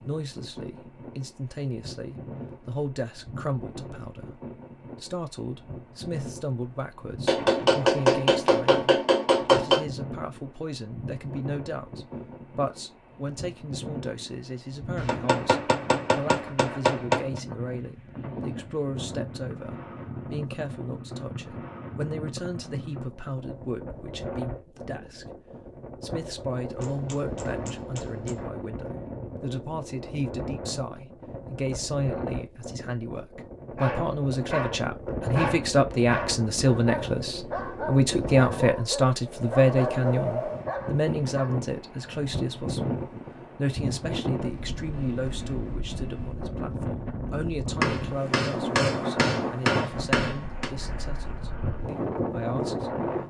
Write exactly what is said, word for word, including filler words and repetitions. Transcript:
Noiselessly, instantaneously, the whole desk crumbled to powder. Startled, Smith stumbled backwards, knocking against the rail. That it is a powerful poison, there can be no doubt, but when taking small doses, it is apparently harmless. The lack of a visible gate in the railing, the explorers stepped over, being careful not to touch it. When they returned to the heap of powdered wood which had been the desk, Smith spied a long workbench under a nearby window. The departed heaved a deep sigh and gazed silently at his handiwork. My partner was a clever chap, and he fixed up the axe and the silver necklace, and we took the outfit and started for the Verde Canyon. The men examined it as closely as possible, noting especially the extremely low stool which stood upon its platform. Only a tiny cloud of dust rose, and in half a second, this had settled. I asked,